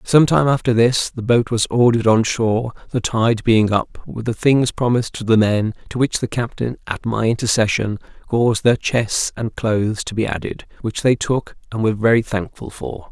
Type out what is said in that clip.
Sometime after this, the boat was ordered on shore, the tide being up, with the things promised to the men, to which the captain, at my intercession, caused their chests and clothes to be added, which they took and were very thankful for.